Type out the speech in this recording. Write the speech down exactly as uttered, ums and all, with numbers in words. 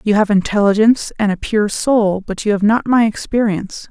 You have intelligence and a pure soul, but you have not my experience.